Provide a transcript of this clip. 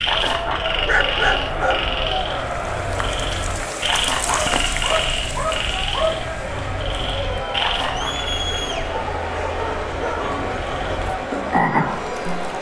(no speech)